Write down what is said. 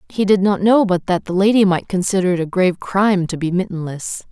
He did not know but that the lady might consider it a grave crime to be mittenless.